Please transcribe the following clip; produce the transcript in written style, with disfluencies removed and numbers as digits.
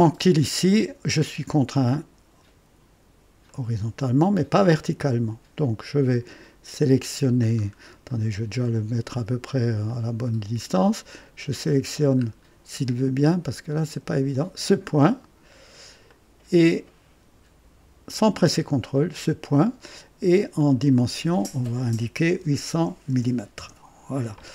Pile ici, je suis contraint horizontalement, mais pas verticalement. Donc je vais sélectionner, attendez, je vais déjà le mettre à peu près à la bonne distance. Je sélectionne, s'il veut bien, parce que là, c'est pas évident, ce point. Et sans presser CTRL, ce point. Et en dimension, on va indiquer 800 mm. Voilà.